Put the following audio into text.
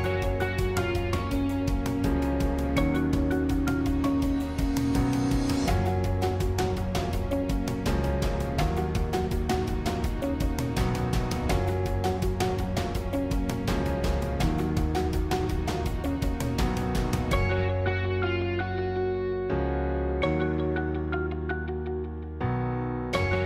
(no speech)